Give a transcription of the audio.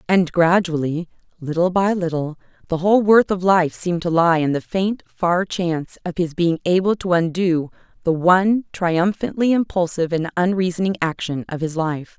And gradually, little by little, the whole worth of life seemed to lie in the faint, far chance of his being able to undo the one triumphantly impulsive and unreasoning action of his life.